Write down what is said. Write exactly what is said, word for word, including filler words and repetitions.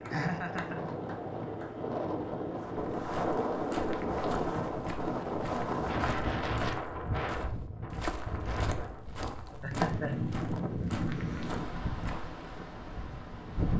(no speech)